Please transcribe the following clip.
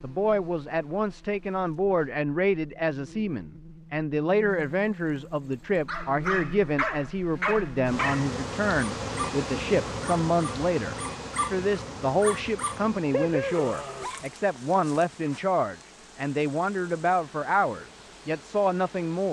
The boy was at once taken on board and rated as a seaman, and the later adventures of the trip are here given as he reported them on his return with the ship some months later. After this, the whole ship's company went ashore, except one left in charge, and they wandered about for hours, yet saw nothing more.